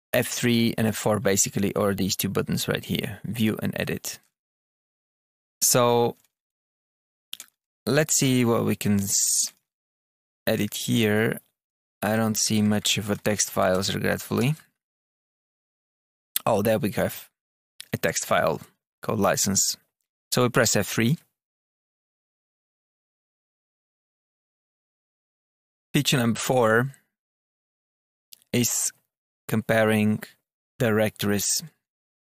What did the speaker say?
F3 and F4 basically, or these two buttons right here, view and edit. So let's see what we can edit here. I don't see much of a text files, regretfully. Oh, there we have a text file called license. So we press F3. Feature number 4 is comparing directories.